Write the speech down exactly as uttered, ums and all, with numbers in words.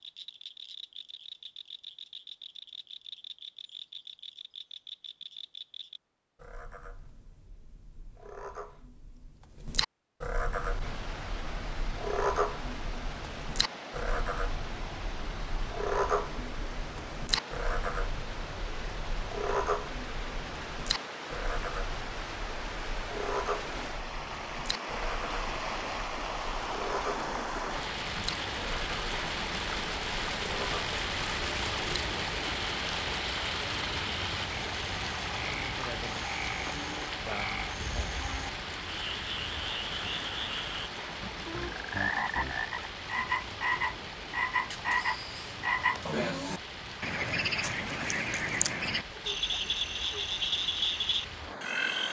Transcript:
(no speech)